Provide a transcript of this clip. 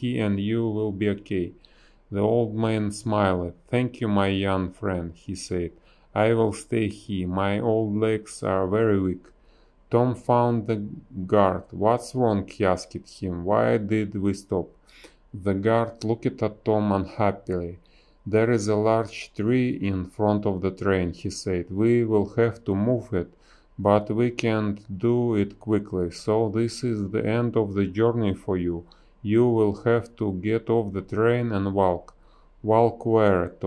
he and you will be okay." The old man smiled. "Thank you, my young friend," he said. "I will stay here. My old legs are very weak." Tom found the guard. "What's wrong?" he asked him. "Why did we stop?" The guard looked at Tom unhappily. "There is a large tree in front of the train," he said. "We will have to move it, but we can't do it quickly, so this is the end of the journey for you. You will have to get off the train and walk." "Walk where?"